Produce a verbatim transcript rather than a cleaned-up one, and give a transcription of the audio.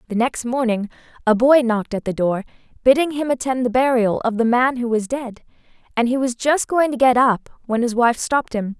The next morning, a boy knocked at the door, bidding him attend the burial of the man who was dead, and he was just going to get up when his wife stopped him.